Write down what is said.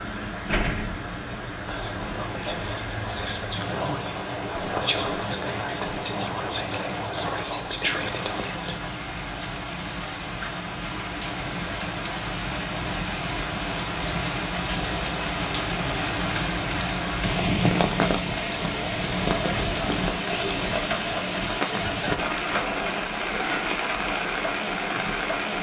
(no speech)